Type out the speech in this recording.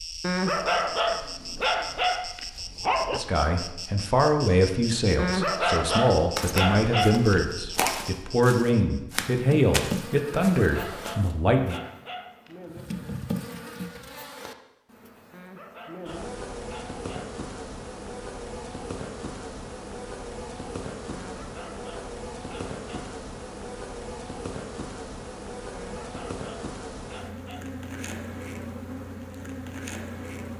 The sky, and far away a few sails, so small that they might have been birds. It poured rain, it hailed, it thundered, and the lightning.